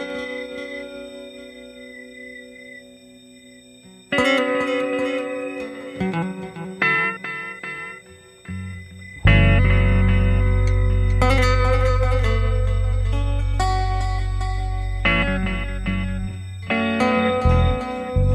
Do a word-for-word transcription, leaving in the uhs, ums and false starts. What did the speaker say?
(no speech)